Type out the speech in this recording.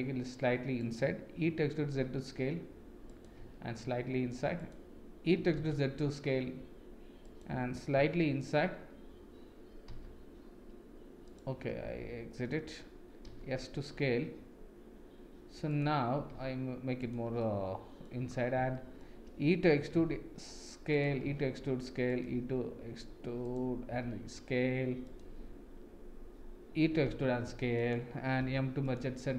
slightly inside, E_Z to scale and slightly inside, E_Z to scale and slightly inside. Okay, I exit it, S to scale. So now I make it more inside, and E to extrude scale, E to extrude scale, E to extrude and scale, E to extrude and scale, and M to merge at center.